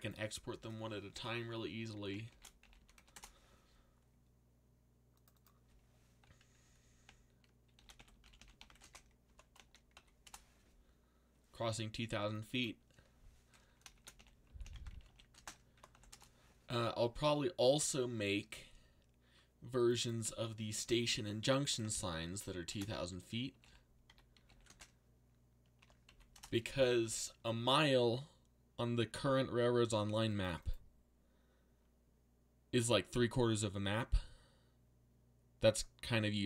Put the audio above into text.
can export them one at a time really easily. Crossing 2,000 feet. I'll probably also make versions of the station and junction signs that are 2,000 feet. Because a mile on the current Railroads Online map is like 3/4 of a map. That's kind of